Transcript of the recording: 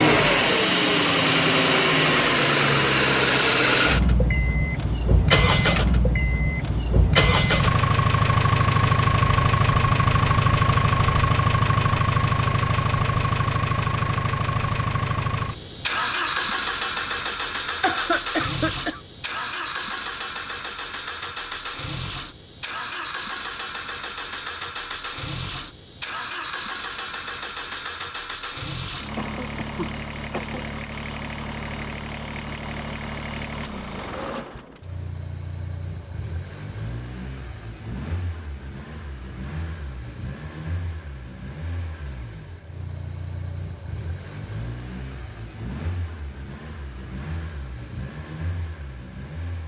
(no speech)